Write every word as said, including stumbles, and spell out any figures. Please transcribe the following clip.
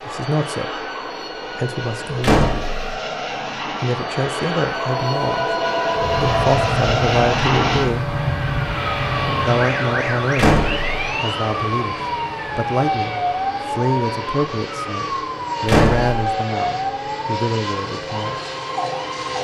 This is not so. Hence we must go on. And yet it chanced the other open knowledge, and falsified the variety of being. Thou art not on earth, as thou believest, but lightning, fleeing its appropriate sight, there ran as thou, whither they were repulsed.